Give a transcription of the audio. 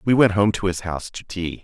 We went home to his house to tea.